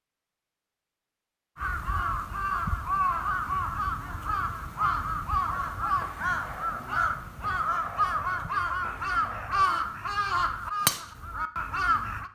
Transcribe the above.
(no speech)